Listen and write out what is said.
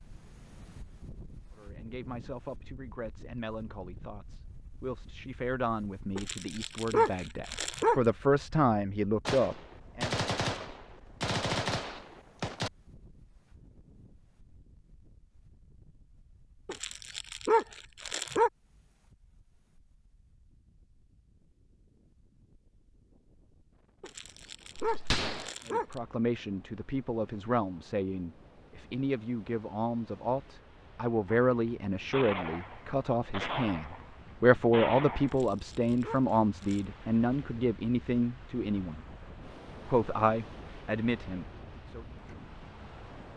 and gave myself up to regrets and melancholy thoughts, whilst she fared on with me to the eastward of Baghdad. For the first time he looked up, and made a proclamation to the people of his realm, saying, "If any of you give alms of aught, I will verily and assuredly cut off his hand." Wherefore all the people abstained from almsdeed, and none could give anything to anyone. Quoth I, "Admit him."